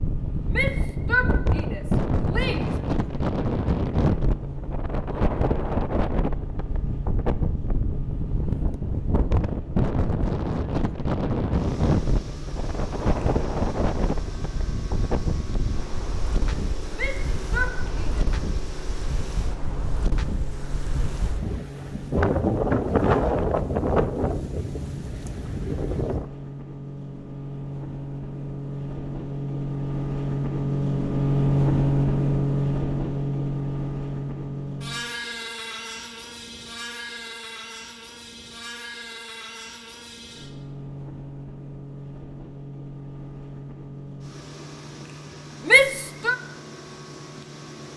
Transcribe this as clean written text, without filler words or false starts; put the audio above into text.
Mr. Penis, please!